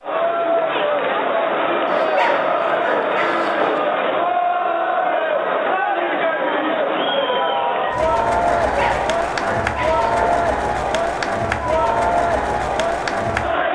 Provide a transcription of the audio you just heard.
(no speech)